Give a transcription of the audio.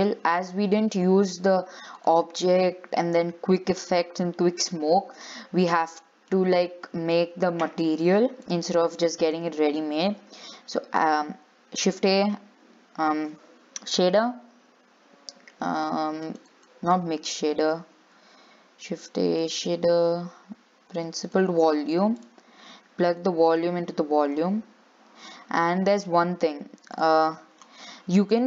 As we didn't use the object and then quick effects and quick smoke, we have to like make the material instead of just getting it ready made. So Shift A, shader, not mix shader, Shift A, shader, principled volume, plug the volume into the volume. And there's one thing, you can